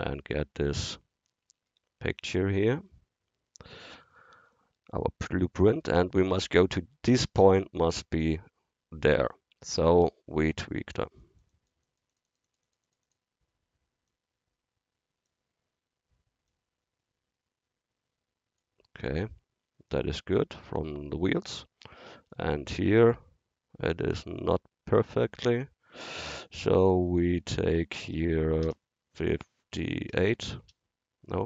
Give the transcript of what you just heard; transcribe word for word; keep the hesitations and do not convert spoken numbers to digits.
and get this picture here, our blueprint, and we must go to this point, must be there. So we tweak them. Okay, that is good from the wheels. And here it is not perfectly. So we take here fifty-eight. No,